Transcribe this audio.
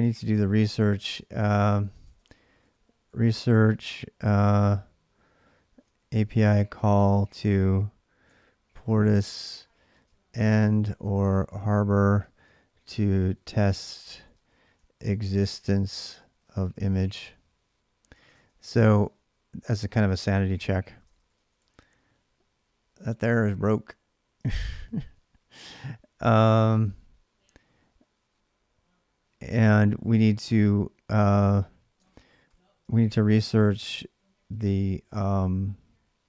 I need to do the research. API call to Portis end or Harbor to test existence of image. So that's a kind of a sanity check. That there is broke. And we need to research the